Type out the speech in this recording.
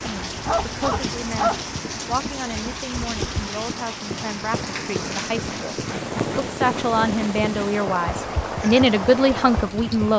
Supposedly men walking on a nipping morning from the old house in Cranbracken Street to the High School, book satchel on him bandolier wise, and in it a goodly hunk of wheaten loaf.